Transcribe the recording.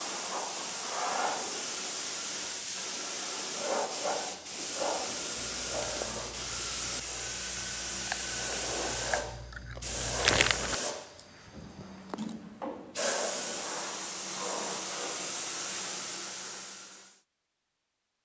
(no speech)